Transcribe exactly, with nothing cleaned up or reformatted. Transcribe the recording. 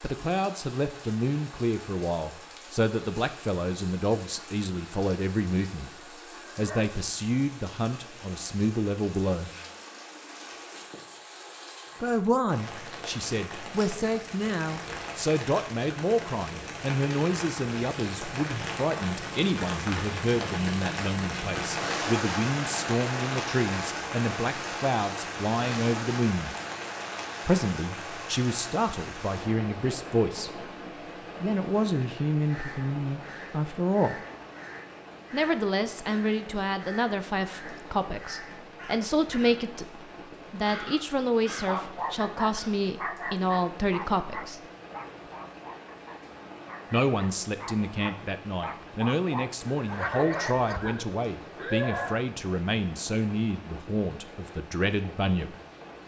The clouds had left the moon clear for a while, so that the blackfellows and the dogs easily followed every movement, as they pursued the hunt on a smoother level below. Go on, she said. We're safe now. So Dot made more crying, and her noises and the others would have frightened anyone who had heard them in that lonely place, with the wind storming in the trees and the black clouds flying over the moon. Presently, she was startled by hearing a brisk voice. Then it was a human pickaninny after all. Nevertheless, I'm ready to add another five kopecks, and so to make it that each runaway serf shall cost me in all thirty kopecks. No one slept in the camp that night, and early next morning the whole tribe went away, being afraid to remain so near the haunt of the dreaded Bunyip.